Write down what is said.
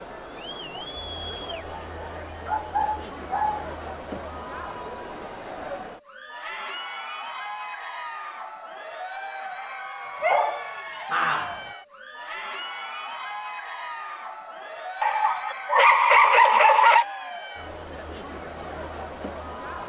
(no speech)